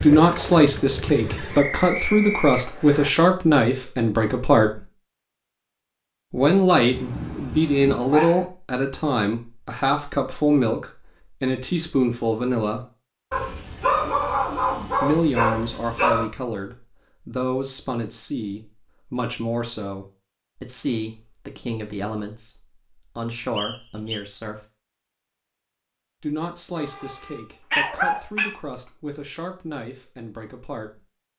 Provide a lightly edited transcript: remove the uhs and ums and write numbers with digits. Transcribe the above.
Do not slice this cake, but cut through the crust with a sharp knife and break apart. When light, beat in a little at a time a half cupful milk and a teaspoonful vanilla. Mill yarns are highly colored, those spun at sea, much more so. At sea, the king of the elements. On shore, a mere serf. Do not slice this cake, but cut through the crust with a sharp knife and break apart.